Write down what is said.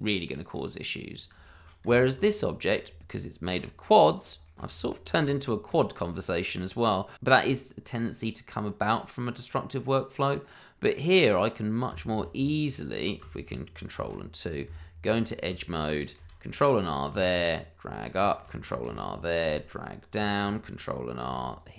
really going to cause issues. Whereas this object, because it's made of quads, I've sort of turned into a quad conversation as well, but that is a tendency to come about from a destructive workflow. But here I can much more easily, if we can Control and 2, go into edge mode, Control and R there, drag up, Control and R there, drag down, Control and R